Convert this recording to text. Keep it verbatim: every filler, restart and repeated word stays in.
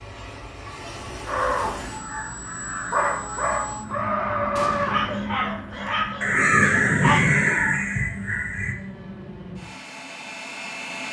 (no speech)